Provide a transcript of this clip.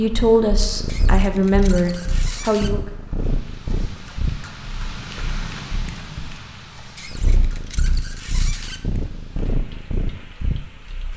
You told us, I have remembered, how you...